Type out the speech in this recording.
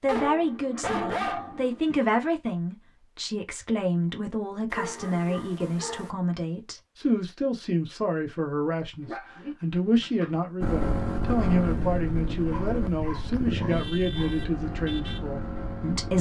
"They're very good to me. They think of everything," she exclaimed with all her customary eagerness to accommodate. Sue still seemed sorry for her rashness, and to wish she had not rebelled, telling him at parting that she would let him know as soon as she got readmitted to the training school.